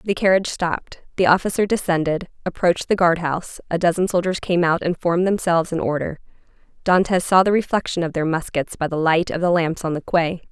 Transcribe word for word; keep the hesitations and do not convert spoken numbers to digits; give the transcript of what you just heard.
The carriage stopped. The officer descended, approached the guardhouse. A dozen soldiers came out and formed themselves in order. Dantes saw the reflection of their muskets by the light of the lamps on the quay.